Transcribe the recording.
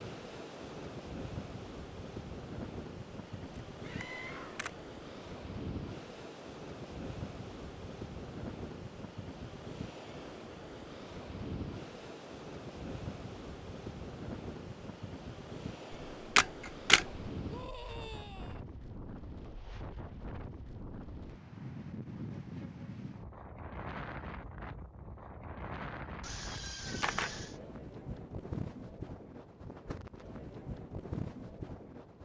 (no speech)